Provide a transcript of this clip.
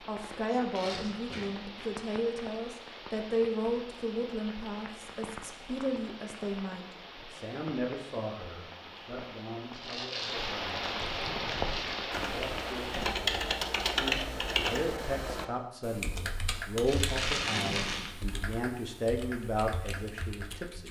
of Skyerball and Weakling, the tale tells that they rode the woodland paths as speedily as they might. Sam never saw her, but one There Peck stopped suddenly, rolled off her eyes, and began to stagger about as if she was tipsy.